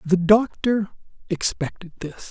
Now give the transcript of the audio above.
The doctor expected this.